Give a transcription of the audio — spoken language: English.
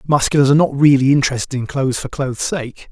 Musculars are not really interested in clothes for clothes' sake.